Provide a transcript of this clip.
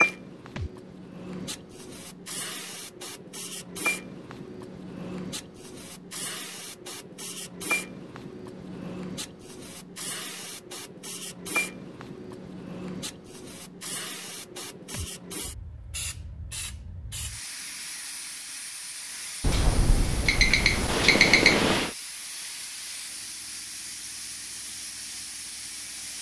(no speech)